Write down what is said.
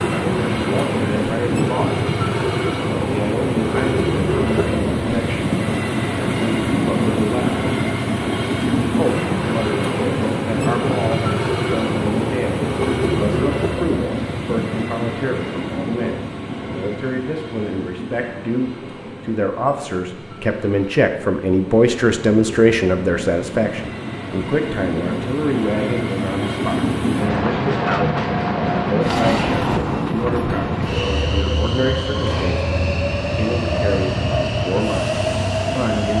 Military discipline and respect due to their officers kept them in check from any boisterous demonstration of their satisfaction. In quick time, the artillery wagon was on the spot, and this out both sides of 200 rounds. Under ordinary circumstances, it would carry about 4 miles.